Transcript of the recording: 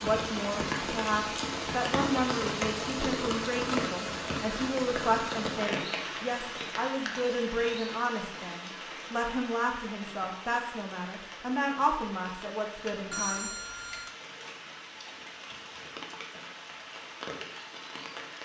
What's more, perhaps, that one memory may teach him from great evil, and he will reflect and say, yes, I was good and brave and honest then. Let him laugh to himself, that's no matter. A man often laughs at what's good and kind.